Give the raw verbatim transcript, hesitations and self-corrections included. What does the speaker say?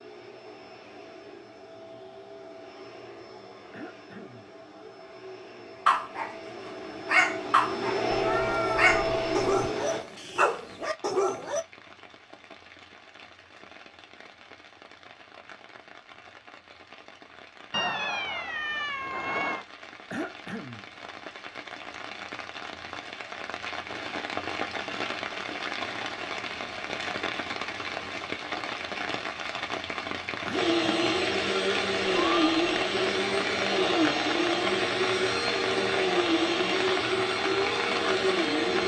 (no speech)